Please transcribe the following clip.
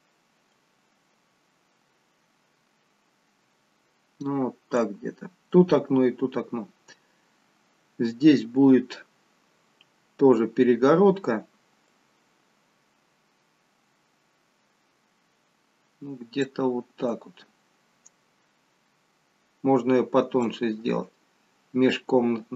Ну, вот так где-то. Тут окно и тут окно. Здесь будет тоже перегородка. Ну, где-то вот так вот. Можно ее потоньше сделать. Межкомнатно.